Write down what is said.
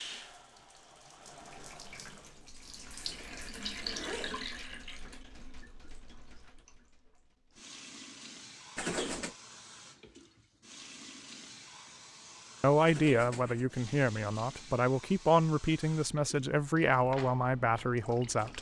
No idea whether you can hear me or not, but I will keep on repeating this message every hour while my battery holds out.